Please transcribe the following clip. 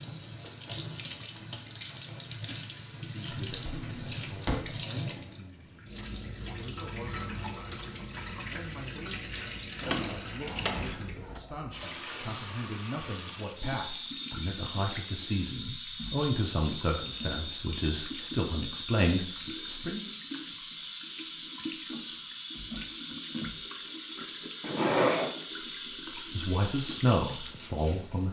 Comprehending nothing of what passed. And at the height of the season, owing to some circumstance which is still unexplained, springs... as white as snow fall from the